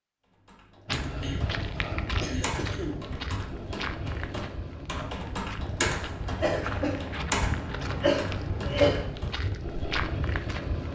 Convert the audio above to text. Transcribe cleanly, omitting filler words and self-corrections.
(no speech)